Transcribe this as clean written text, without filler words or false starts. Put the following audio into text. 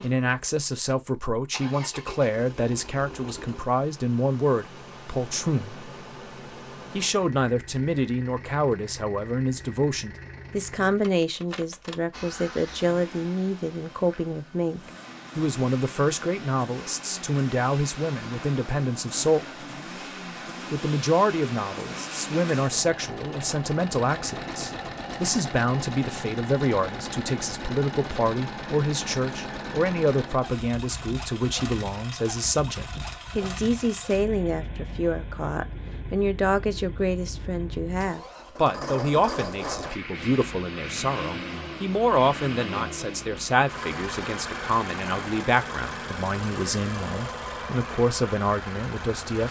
In an access of self-reproach he once declared that his character was comprised in one word, poltroon. He showed neither timidity nor cowardice, however, in his devotion. This combination gives the requisite agility needed in coping with Mink. He was one of the first great novelists to endow his women with independence of soul. With the majority of novelists, women are sexual or sentimental accidents. This is bound to be the fate of every artist who takes his political party or his church or any other propagandist group to which he belongs as his subject. It is easy sailing after a few are caught, and your dog is your greatest friend you have. But though he often makes his people beautiful in their sorrow, he more often than not sets their sad figures against a common and ugly background. The mine he was in when, in the course of an argument with Dostoevsky,